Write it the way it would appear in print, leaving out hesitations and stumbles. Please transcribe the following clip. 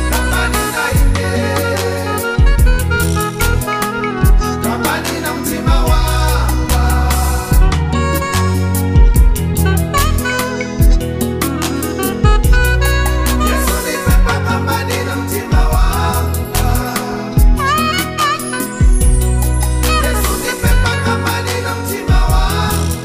(no speech)